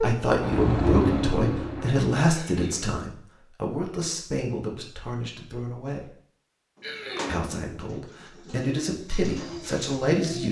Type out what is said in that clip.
I thought you were a broken toy that had lasted its time, a worthless spangle that was tarnished and thrown away. Else I am told, and it is a pity such a light as you